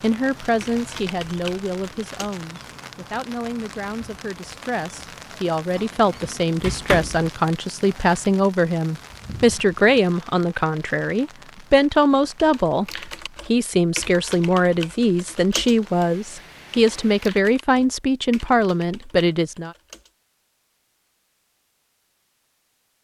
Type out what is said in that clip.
In her presence he had no will of his own. Without knowing the grounds of her distress, he already felt the same distress unconsciously passing over him. Mr. Graham, on the contrary, bent almost double. He seemed scarcely more at his ease than she was. He is to make a very fine speech in Parliament, but it is not